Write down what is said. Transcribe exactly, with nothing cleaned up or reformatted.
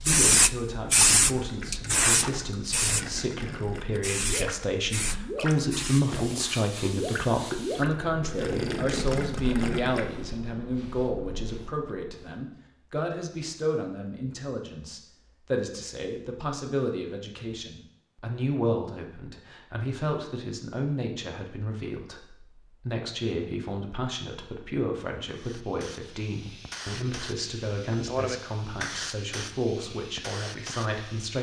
Pill touch is important because distance from the cyclical period of gestation calls it to the muffled striking of the clock. On the contrary, our souls being realities and having a goal which is appropriate to them, God has bestowed on them intelligence, that is to say, the possibility of education. A new world opened, and he felt that his own nature had been revealed. Next year he formed a passionate but pure friendship with a boy of fifteen, an impetus to go against this compact social force which, on every side, constrained